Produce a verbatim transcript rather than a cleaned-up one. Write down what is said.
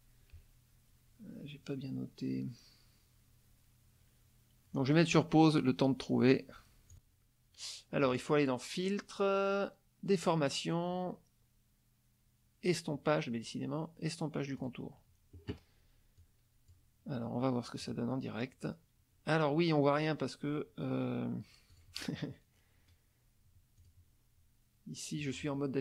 Euh, J'ai pas bien noté. Donc je vais mettre sur pause le temps de trouver. Alors il faut aller dans filtre, déformation, estompage, mais décidément, estompage du contour. Alors on va voir ce que ça donne en direct. Alors oui, on voit rien parce que euh... ici je suis en mode